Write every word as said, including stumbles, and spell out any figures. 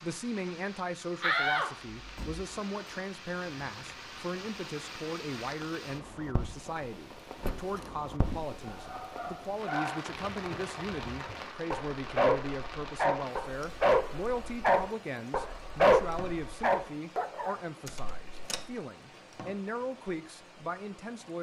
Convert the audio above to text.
The seeming anti-social philosophy was a somewhat transparent mask for an impetus toward a wider and freer society, toward cosmopolitanism. The qualities which accompany this unity, praiseworthy community of purpose and welfare, loyalty to public ends, mutuality of sympathy, are emphasized, feeling, and narrow cliques by intense loyalty